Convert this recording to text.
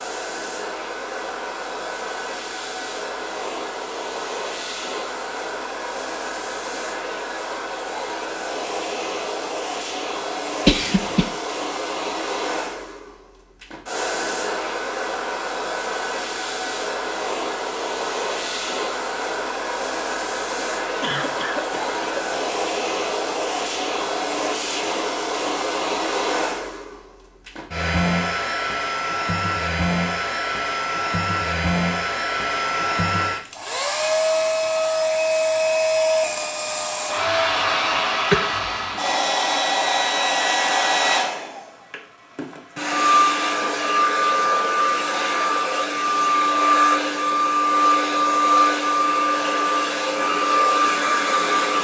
(no speech)